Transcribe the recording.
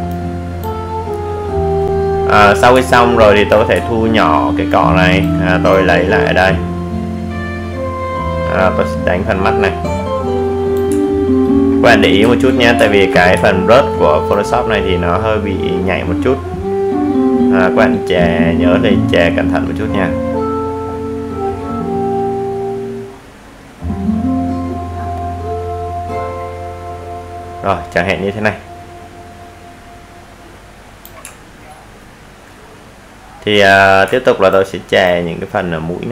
Sau khi xong rồi thì tôi có thể thu nhỏ cái cỏ này, tôi lấy lại ở đây, tôi sẽ đánh phần mắt này. Các bạn để ý một chút nhé, tại vì cái phần rớt của Photoshop này thì nó hơi bị nhảy một chút, các bạn nhớ để chè cẩn thận một chút nha. Rồi chẳng hạn như thế này thì tiếp tục là tôi sẽ chè những cái phần ở mũi